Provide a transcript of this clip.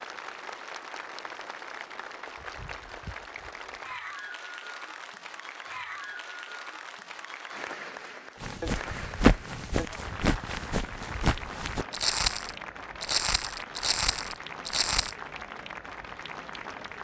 (no speech)